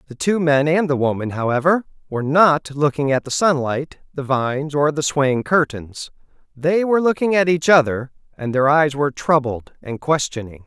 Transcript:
The two men and the woman, however, were not looking at the sunlight, the vines, or the swaying curtains. They were looking at each other, and their eyes were troubled and questioning.